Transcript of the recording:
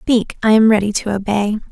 Speak, I am ready to obey.